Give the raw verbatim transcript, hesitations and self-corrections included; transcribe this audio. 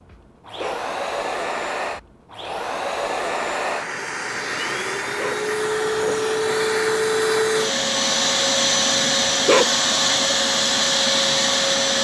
(no speech)